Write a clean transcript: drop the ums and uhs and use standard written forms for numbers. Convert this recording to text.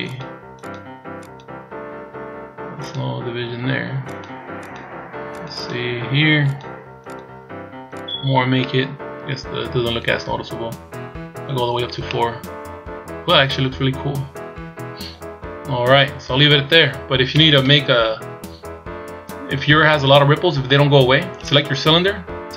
a small division there. Let's see here. More make it. I guess that doesn't look as noticeable. I'll go all the way up to 4. Well, it actually looks really cool. Alright, so I'll leave it there. But if you need to make a, if yours has a lot of ripples, if they don't go away, select your cylinder,